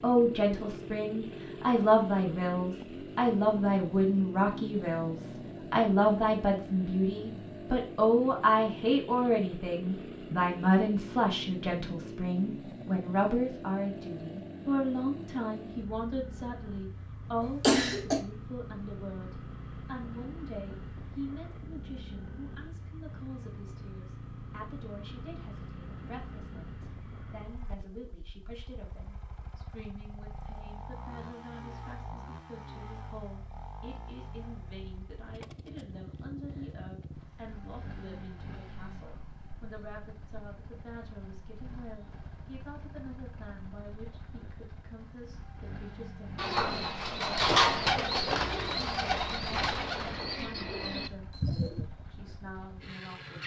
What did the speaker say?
O gentle spring, I love thy rills, I love thy wooded rocky rills, I love thy budsome beauty, but oh, I hate o'er anything Thy mud and slush, O gentle spring, when rubbers are a duty. For a long time he wandered sadly all through the beautiful underworld, and one day he met a magician who asked him the cause of his tears. At the door she did hesitate a breathless moment, then resolutely she pushed it open. Screaming with pain, the badger ran as fast as he could to his hole. "It is in vain that I have hidden them under the earth and locked them into the castle." When the rabbit saw that the badger was getting well, he thought of another plan by which he could compass the creature's death. The rabbit whispered to Mother Nature to find the badger. She snarled and went off with